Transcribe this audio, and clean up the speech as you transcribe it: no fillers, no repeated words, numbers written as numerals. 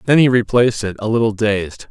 Then he replaced it, a little dazed.